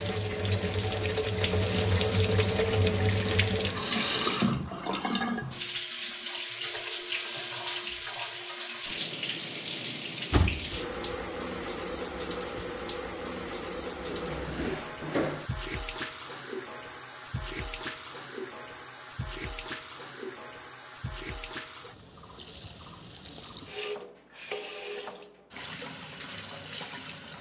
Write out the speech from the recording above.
(no speech)